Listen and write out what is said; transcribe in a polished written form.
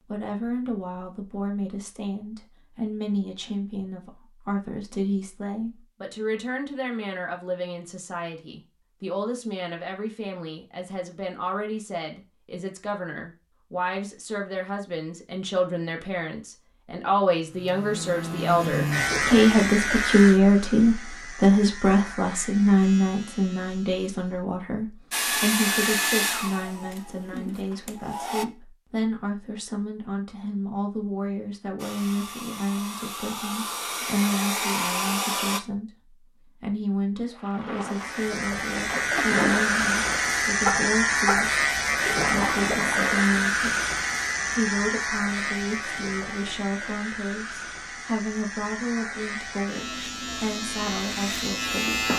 But ever and a while the boar made a stand, and many a champion of Arthur's did he slay. But to return to their manner of living in society, the oldest man of every family, as has been already said, is its governor. Wives serve their husbands, and children their parents, and always the younger serves the elder. Kay had this peculiarity, that his breath lasted 9 nights and 9 days under water, and he could exist 9 nights and 9 days without sleep. Then Arthur summoned unto him all the warriors that were in the 3 islands of Britain, and one of the islands adjacent. And he went as far as the clear over to with the 4 fleets that they could set. He rode upon a brave steed with shell-formed hooves, having a bridle of linked gold, and a saddle also of gold.